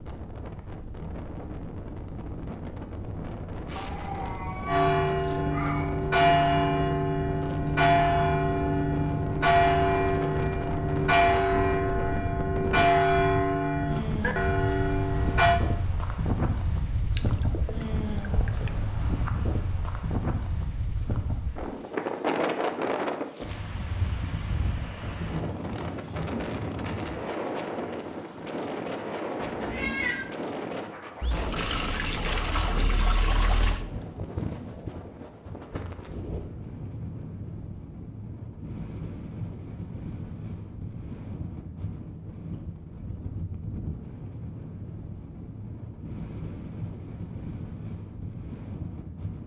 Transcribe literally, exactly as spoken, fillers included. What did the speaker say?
(no speech)